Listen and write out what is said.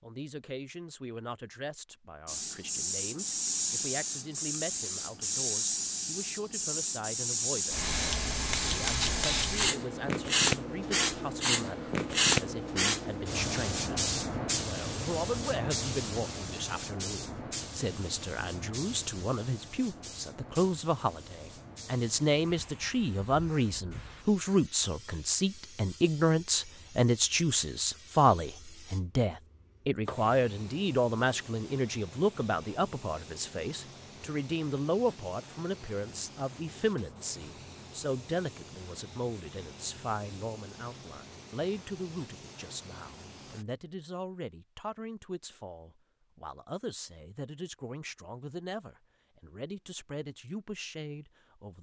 On these occasions, we were not addressed by our Christian names. If we accidentally met him out of doors, he was sure to turn aside and avoid us. If we asked a question, it was answered in the briefest possible manner, as if we had been strangers. "Well, Robin, where have you been walking this afternoon?" said Mr. Andrews to one of his pupils at the close of a holiday. "And its name is the Tree of Unreason, whose roots are conceit and ignorance, and its juices folly and death." It required, indeed, all the masculine energy of look about the upper part of his face to redeem the lower part from an appearance of effeminacy. So delicately was it molded in its fine Norman outline, laid to the root of it just now, and that it is already tottering to its fall, while others say that it is growing stronger than ever, and ready to spread its upas shade over